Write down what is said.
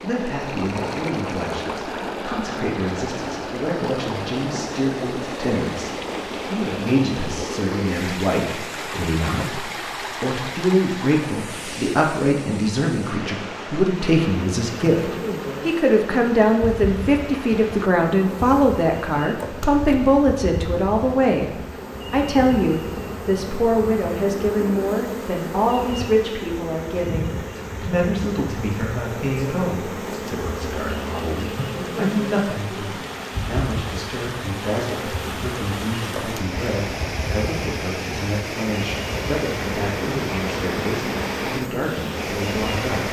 Let that be your healing flash. Consecrate your existence with the recollection of James' fearful tenderness. You don't need to be serving man's wife, did he not? Or to feel grateful to the upright and deserving creature who would have taken you as his gift. He could have come down within 50 feet of the ground and followed that car, pumping bullets into it all the way. I tell you, this poor widow has given more than all these rich people are giving. It matters little to me for her being at home, said Rosegard humbly. I knew nothing. Now much disturbed and dazzled with the news of the hair, I looked at her as an explanation, whether her back over on the staircase in the darkness was locked up.